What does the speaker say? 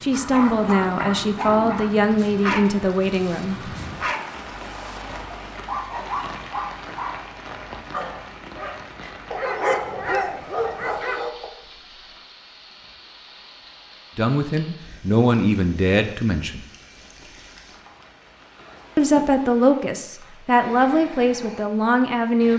She stumbled now as she followed the young lady into the waiting room. Done with him, no one even dared to mention. Lives up at the Locust, that lovely place with the long avenue